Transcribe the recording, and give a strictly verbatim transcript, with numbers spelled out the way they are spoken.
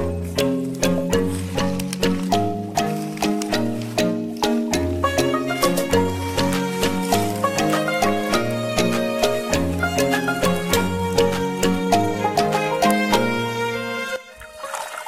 (no speech)